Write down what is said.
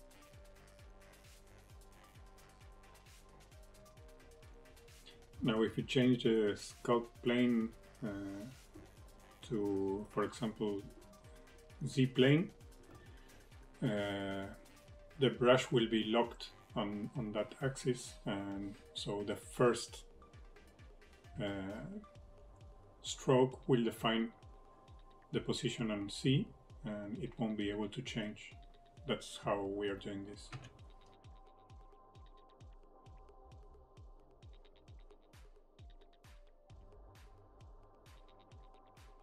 Now if you change the sculpt plane to, for example, Z-plane, the brush will be locked on that axis, and so the first stroke will define the position on Z, and it won't be able to change. That's how we are doing this.